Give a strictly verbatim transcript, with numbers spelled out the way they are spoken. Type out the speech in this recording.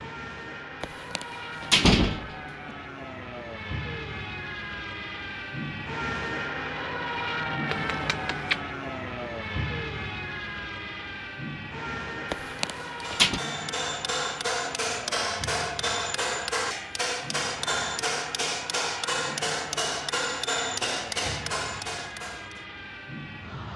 (no speech)